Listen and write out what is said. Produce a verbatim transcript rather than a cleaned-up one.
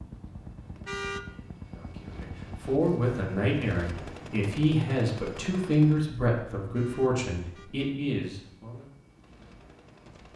For with a knight-errant, if he has but two fingers' breadth of good fortune, it is